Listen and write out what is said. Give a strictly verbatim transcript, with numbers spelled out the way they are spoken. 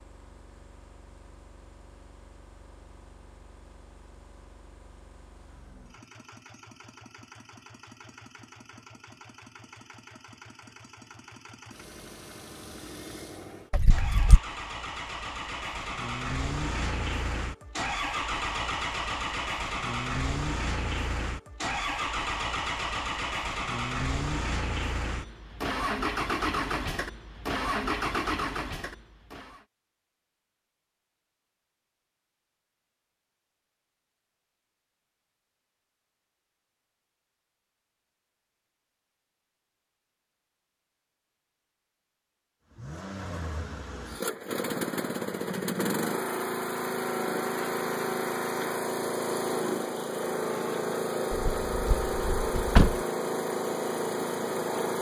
(no speech)